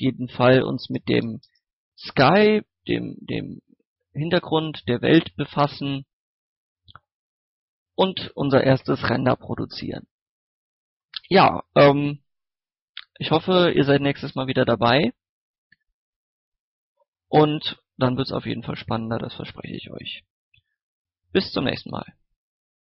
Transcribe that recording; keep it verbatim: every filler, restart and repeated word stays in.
jeden Fall uns mit dem Sky, dem, dem Hintergrund der Welt befassen und unser erstes Render produzieren. Ja, ähm, ich hoffe, ihr seid nächstes Mal wieder dabei und dann wird es auf jeden Fall spannender, das verspreche ich euch. Bis zum nächsten Mal.